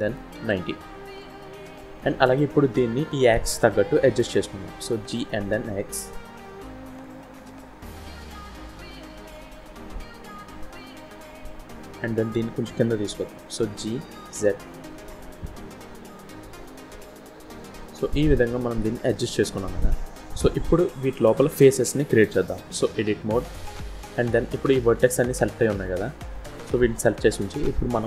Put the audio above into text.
then 90. And అలాగే ఇప్పుడు దీన్ని ఈ యాక్స్ తగ్గట్టు అడ్జస్ట్ చేసుకుందాం. So G and then X. And then దీన్ని కొంచెం కింద తీసుకొద్దాం. So G, Z. సో ఈ విధంగా మనం దీన్ని అడ్జస్ట్ చేసుకున్నాం కదా. సో ఇప్పుడు వీటి లోపల ఫేసెస్ని క్రియేట్ చేద్దాం. So edit mode and then ఇప్పుడు ఈ వర్టెక్స్ అన్ని సెలెక్ట్ అయ్యి ఉన్నాయి కదా. సో వీటిని సెలెక్ట్ చేసి ఉంచి ఇప్పుడు మనం